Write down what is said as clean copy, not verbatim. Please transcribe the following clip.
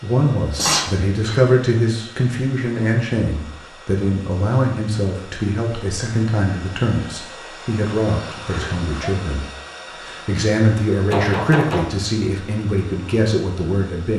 One was that he discovered to his confusion and shame that in allowing himself to be helped a second time to the turnips, he had robbed those hungry children. Examined the erasure critically to see if anybody could guess at what the word had been.